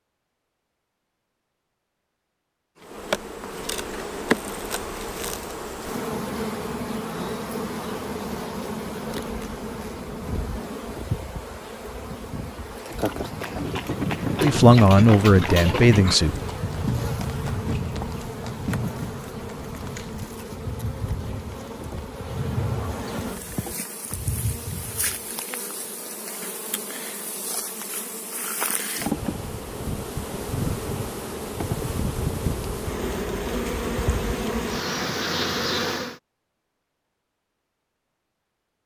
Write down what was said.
Flung on over a damp bathing suit.